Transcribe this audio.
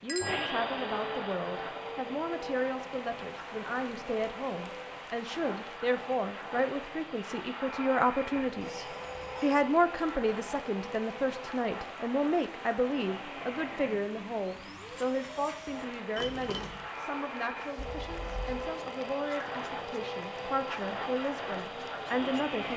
You who travel about the world have more materials for letters than I who stay at home, and should, therefore, write with frequency equal to your opportunities. He had more company the second than the first night, and will make, I believe, a good figure in the whole, though his faults seem to be very many, some of natural deficience, and some of laborious affectation, departure for Lisbon, and another from